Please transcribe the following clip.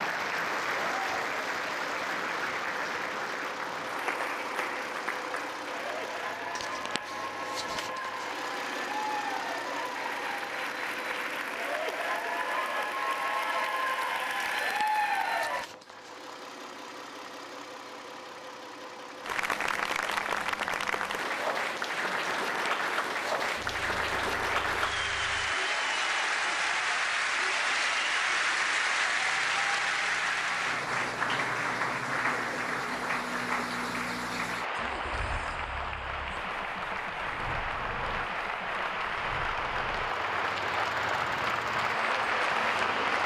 (no speech)